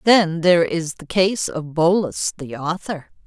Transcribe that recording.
Then there is the case of Bolus the author.